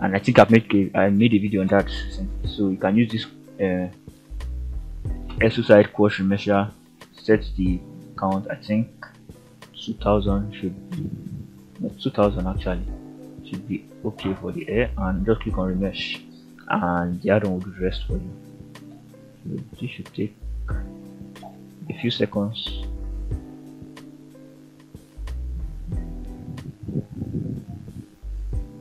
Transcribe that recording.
and I think I made a video on that. So you can use this exercise quotient measure, set the count. I think 2000 should be, not 2000 actually, should be okay for the air, and just click on remesh, and the add-on will do the rest for you. So this should take a few seconds.